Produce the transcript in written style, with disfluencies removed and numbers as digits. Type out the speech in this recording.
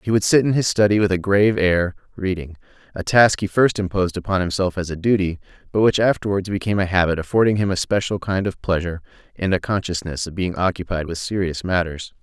He would sit in his study with a grave air, reading, a task he first imposed upon himself as a duty, but which afterwards became a habit, affording him a special kind of pleasure and a consciousness of being occupied with serious matters.